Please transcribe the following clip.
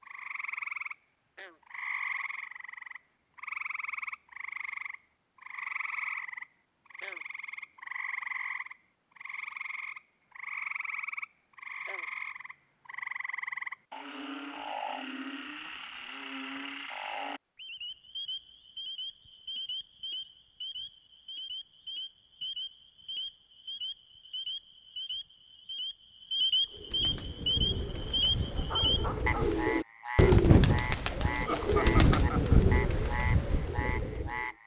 (no speech)